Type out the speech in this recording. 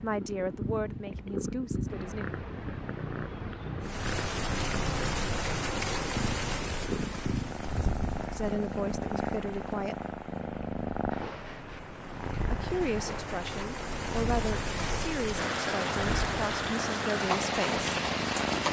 My dear, at the word of making his goose as good as new. Said in a voice that was bitterly quiet. A curious expression, or rather series of expressions, crossed Mrs. Gregorie's face.